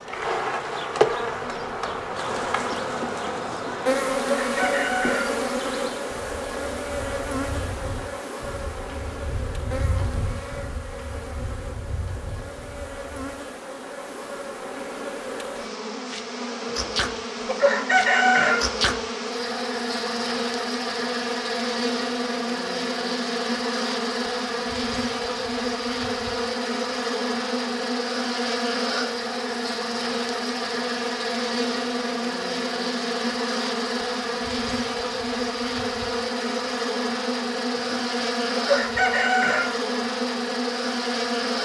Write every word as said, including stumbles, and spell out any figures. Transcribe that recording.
(no speech)